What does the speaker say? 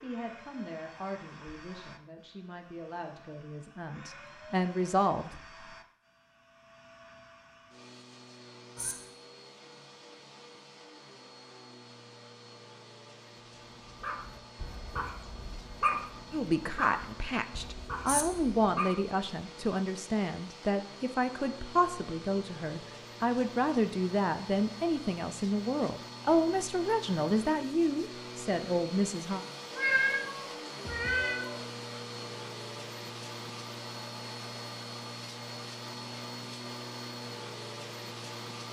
He had come there ardently wishing that she might be allowed to go to his aunt, and resolved you'll be caught and patched. I only want Lady Ushant to understand that if I could possibly go to her, I would rather do that than anything else in the world. Oh, Mr. Reginald, is that you? Said old Mrs. Hop.